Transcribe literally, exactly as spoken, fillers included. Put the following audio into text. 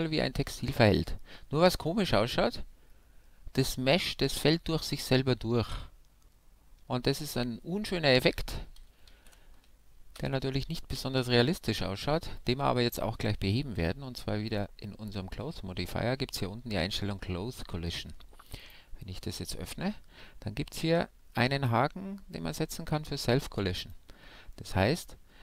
wie ein Textil verhält. Nur was komisch ausschaut, das Mesh, das fällt durch sich selber durch. Und das ist ein unschöner Effekt, der natürlich nicht besonders realistisch ausschaut, den wir aber jetzt auch gleich beheben werden. Und zwar wieder in unserem Clothes Modifier gibt es hier unten die Einstellung Clothes Collision. Wenn ich das jetzt öffne, dann gibt es hier einen Haken, den man setzen kann für Self Collision. Das heißt,